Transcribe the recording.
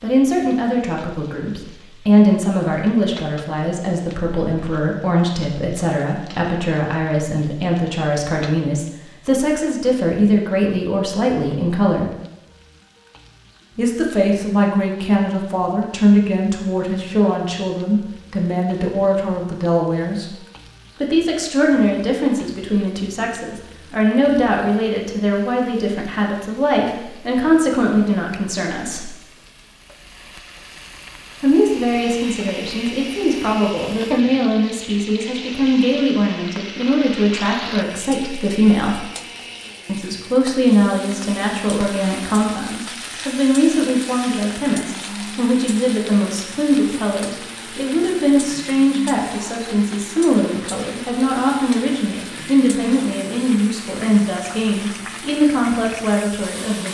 But in certain other tropical groups, and in some of our English butterflies, as the purple emperor, orange tip, etc., Apatura iris and Anthocharis cardaminus, the sexes differ either greatly or slightly in color. Is the face of my great Canada father turned again toward his Huron children? Demanded the orator of the Delawares. But these extraordinary differences between the two sexes are no doubt related to their widely different habits of life, and consequently do not concern us. From these various considerations, it seems probable that the male in this species has become gaily ornamented in order to attract or excite the female. This is closely analogous to natural organic compounds, have been recently formed by chemists, and which exhibit the most splendid colors. It would have been a strange fact if substances similarly colored had not often originated independently of any useful end thus gained in the complex laboratory of